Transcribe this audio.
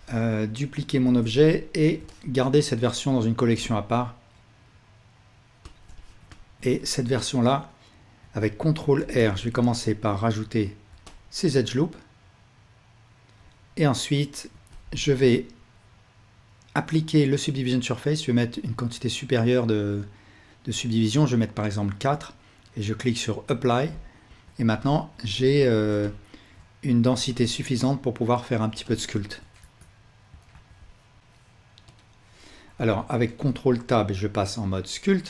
dupliquer mon objet et garder cette version dans une collection à part. Et cette version-là, avec CTRL R, je vais commencer par rajouter ces edge loops. Et ensuite, je vais appliquer le subdivision surface. Je vais mettre une quantité supérieure de subdivision. Je vais mettre par exemple 4. Et je clique sur Apply. Et maintenant, j'ai une densité suffisante pour pouvoir faire un petit peu de sculpt. Alors, avec CTRL Tab, je passe en mode sculpt.